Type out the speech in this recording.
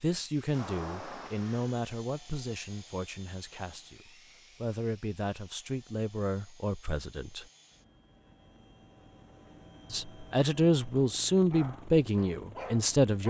This you can do in no matter what position fortune has cast you, whether it be that of street laborer or president. Editors will soon be begging you, instead of